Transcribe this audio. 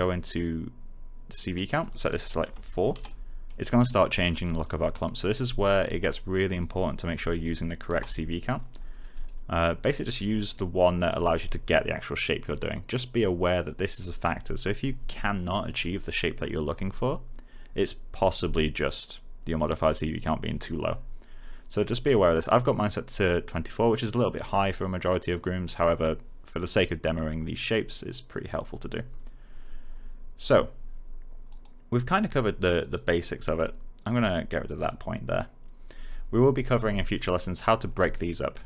go into the CV count, set this to like 4, it's going to start changing the look of our clump. So this is where it gets really important to make sure you're using the correct CV count. Basically just use the one that allows you to get the actual shape you're doing. Just be aware that this is a factor. So if you cannot achieve the shape that you're looking for, it's possibly just your modified CV count being too low. So just be aware of this. I've got mine set to 24, which is a little bit high for a majority of grooms. However, for the sake of demoing these shapes, it's pretty helpful to do. So we've kind of covered the basics of it. I'm going to get rid of that point there. We will be covering in future lessons how to break these up.